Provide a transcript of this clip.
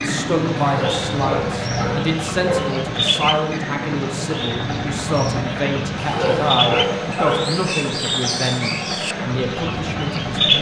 stung by her slight, and insensible to the silent agony of Sybil, who sought in vain to catch his eye, felt nothing but revenge, and the accomplishment of his